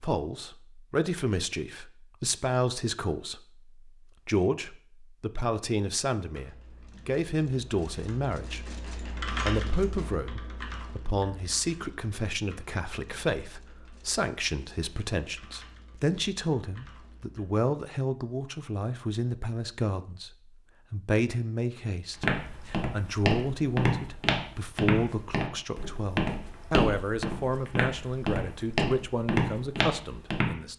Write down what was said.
Foals, ready for mischief, espoused his cause. George, the Palatine of Sandomir, gave him his daughter in marriage, and the Pope of Rome, upon his secret confession of the Catholic faith, sanctioned his pretensions. Then she told him that the well that held the water of life was in the palace gardens, and bade him make haste and draw what he wanted before the clock struck 12. However, is a form of national ingratitude to which one becomes accustomed in this